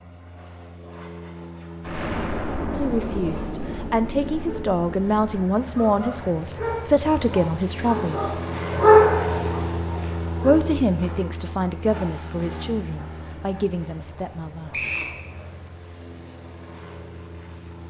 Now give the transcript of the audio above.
Refused, and taking his dog and mounting once more on his horse, set out again on his travels. Woe to him who thinks to find a governess for his children by giving them a stepmother.